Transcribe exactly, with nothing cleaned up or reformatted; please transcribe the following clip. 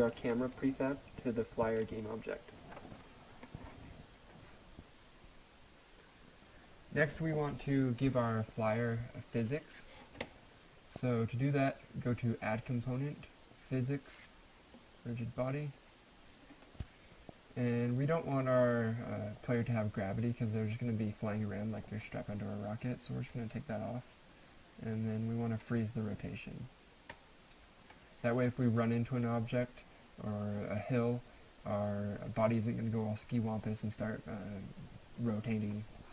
our camera prefab to the flyer game object. Next we want to give our flyer a physics. So to do that, go to Add Component, Physics, Rigid Body. And we don't want our uh, player to have gravity because they're just going to be flying around like they're strapped onto a rocket, so we're just going to take that off. And then we want to freeze the rotation. That way if we run into an object or a hill, our body isn't going to go all ski-wampus and start uh, rotating